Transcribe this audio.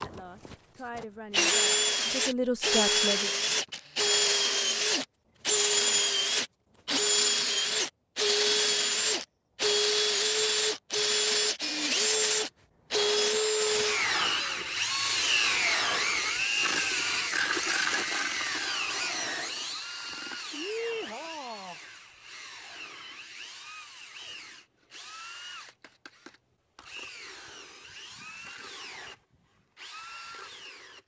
At last, tired of running about, took a little step